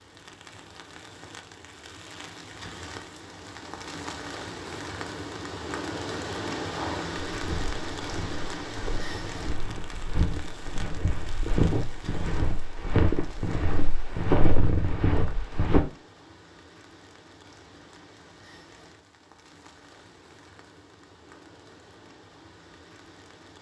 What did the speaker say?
(no speech)